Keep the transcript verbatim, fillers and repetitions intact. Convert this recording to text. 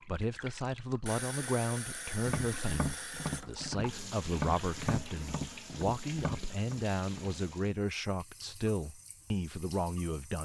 But if the sight of the blood on the ground turned her faint, the sight of the robber captain walking up and down was a greater shock still. For the wrong you have done.